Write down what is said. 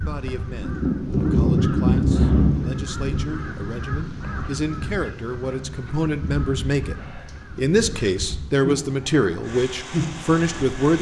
body of men, a college class, a legislature, a regiment, is in character what its component members make it. In this case, there was the material which, furnished with worthy